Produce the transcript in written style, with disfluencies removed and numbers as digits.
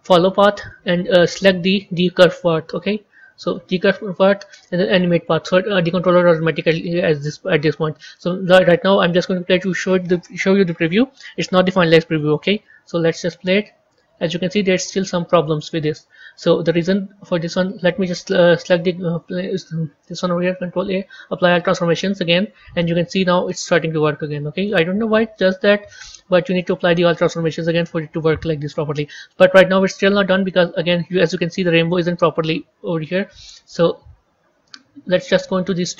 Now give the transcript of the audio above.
follow path and select the decurve path. Okay, so decurve path and then animate path, so the controller automatically at this point. So right now I'm just going to try to show you the preview. It's not the finalized preview. Okay, so let's just play it. As you can see, there's still some problems with this. So the reason for this one, let me just select this one over here, Control A, apply all transformations again, and you can see now it's starting to work again. Okay, I don't know why it does that, but you need to apply the all transformations again for it to work like this properly. But right now it's still not done, because again, as you can see, the rainbow isn't properly over here. So let's just go into this